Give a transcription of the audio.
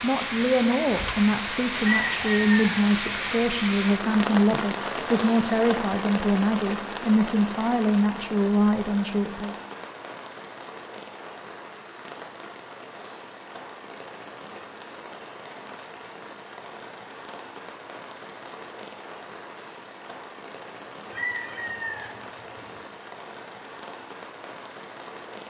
Not Leonore, in that preternatural midnight excursion with her phantom leopard, was more terrified than poor Maggie in this entirely natural ride on a short coach.